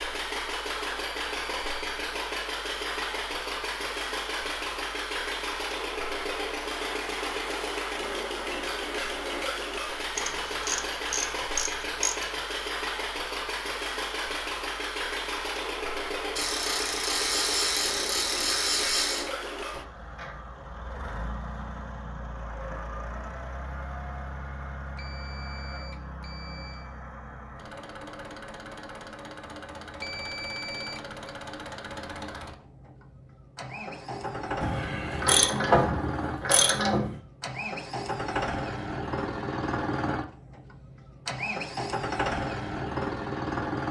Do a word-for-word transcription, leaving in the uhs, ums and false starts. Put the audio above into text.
(no speech)